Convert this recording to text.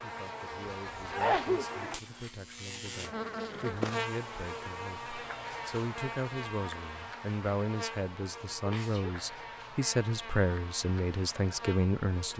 We thought that we are very close to the protection of the dead, to whom he had prayed their hope. So he took out his rosary, and bowing his head as the sun rose, he said his prayers and made his thanksgiving earnestly.